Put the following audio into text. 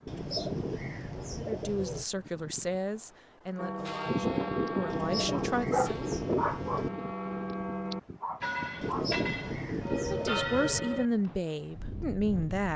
Do as the circular says, and let Elijah or Elisha try the same. It is worse even than Babe. I didn't mean that.